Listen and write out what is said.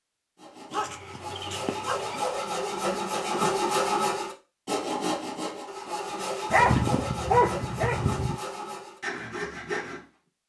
(no speech)